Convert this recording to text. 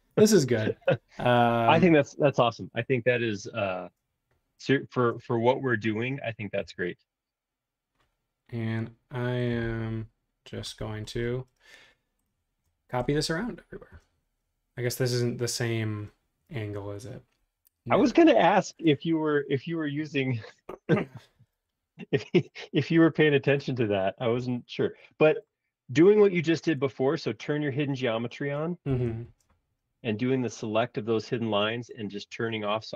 this is good. I think that's awesome. I think that is for what we're doing. I think that's great. And I am just going to copy this around everywhere. I guess this isn't the same angle, is it? No. I was going to ask if you were using if you were paying attention to that. I wasn't sure, but doing what you just did before, so turn your hidden geometry on, and doing the select of those hidden lines and just turning off